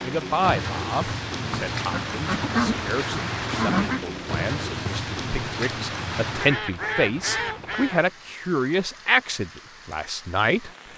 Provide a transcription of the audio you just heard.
"Goodbye, Bob," said Hopkins, scarce acceptable glance at Mr. Pickwick's attentive face. "We had a curious accident last night."